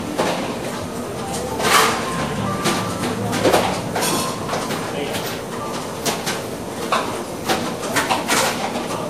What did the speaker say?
(no speech)